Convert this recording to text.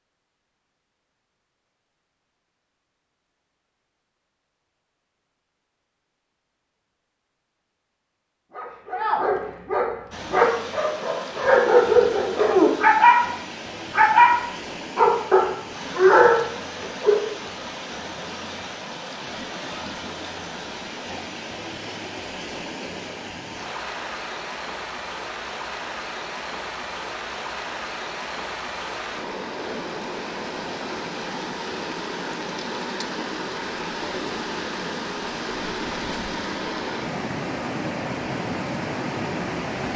(no speech)